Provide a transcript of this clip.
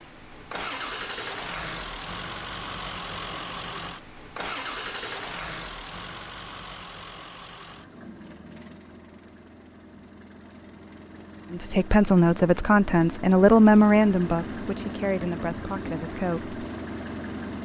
To take pencil notes of its contents in a little memorandum book which he carried in the breast pocket of his coat.